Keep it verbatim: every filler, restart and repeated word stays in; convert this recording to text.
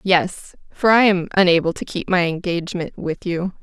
Yes, for I am unable to keep my engagement with you.